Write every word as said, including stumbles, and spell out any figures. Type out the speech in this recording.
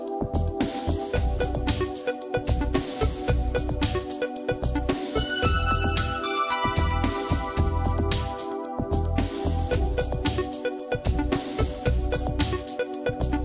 (no speech)